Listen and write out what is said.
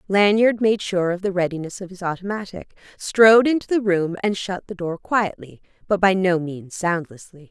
Lanyard made sure of the readiness of his automatic, strode into the room and shut the door quietly, but by no means soundlessly.